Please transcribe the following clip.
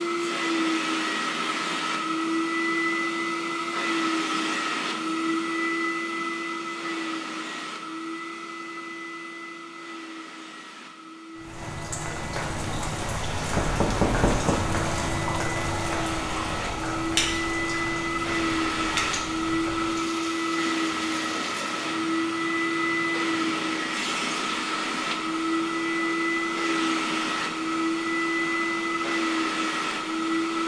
(no speech)